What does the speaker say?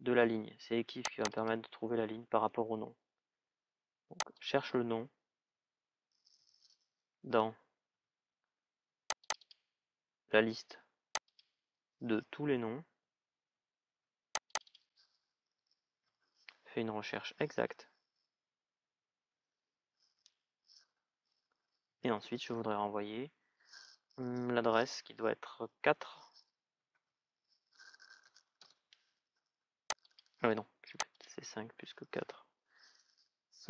de la ligne. C'est Equif qui va me permettre de trouver la ligne par rapport au nom. Donc, je cherche le nom dans la liste de tous les noms. Fais une recherche exacte. Et ensuite, je voudrais renvoyer l'adresse qui doit être 4. Ah oui, non, c'est 5 plus que 4.